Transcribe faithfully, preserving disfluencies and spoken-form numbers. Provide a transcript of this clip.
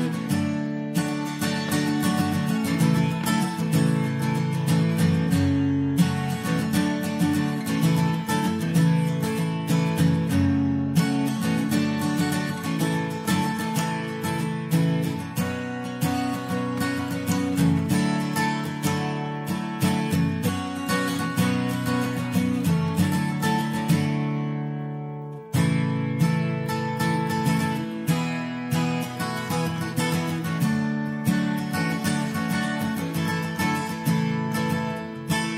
(no speech)